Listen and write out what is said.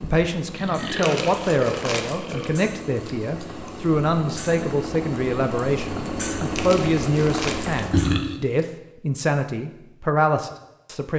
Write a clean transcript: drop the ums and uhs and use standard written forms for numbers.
Patients cannot tell what they are afraid of and connect their fear through an unmistakable secondary elaboration with phobias nearest at hand: death, insanity, paralysis, suppression.